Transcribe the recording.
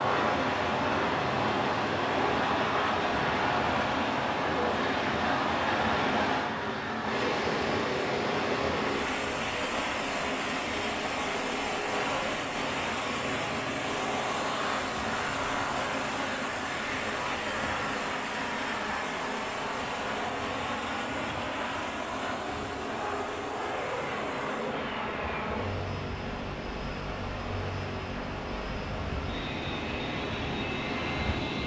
(no speech)